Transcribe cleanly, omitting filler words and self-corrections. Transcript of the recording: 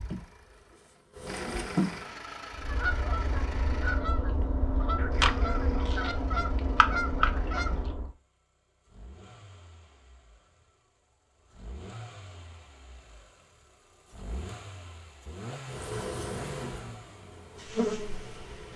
(no speech)